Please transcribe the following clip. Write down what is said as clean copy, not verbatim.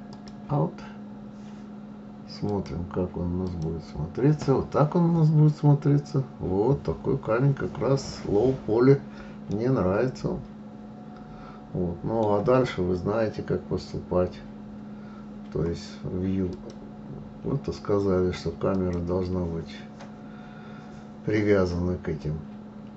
Alt. Смотрим, как он у нас будет смотреться. Вот так он у нас будет смотреться. Вот такой камень как раз low poly. Мне нравится он. Вот. Ну а дальше вы знаете, как поступать. То есть view. Вот и сказали, что камера должна быть привязана к этим